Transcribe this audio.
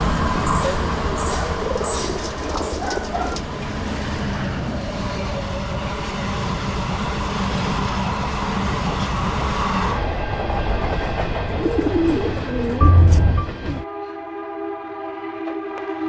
(no speech)